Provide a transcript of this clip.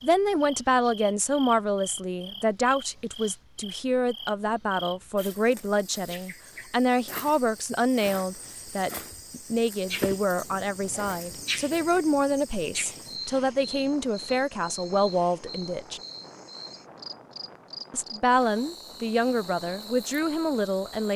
Then they went to battle again so marvelously that doubt it was to hear of that battle for the great bloodshedding, and their hauberks unnailed, that naked they were on every side. So they rode more than a pace, till that they came to a fair castle well walled and ditched. Balin, the younger brother, withdrew him a little and lay